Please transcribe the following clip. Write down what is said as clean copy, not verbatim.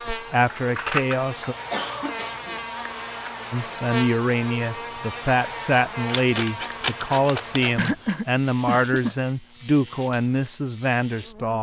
after a chaos of and the Urania, the fat satin lady, the Colosseum, and the martyrs, and Duco and Mrs. van der Staal.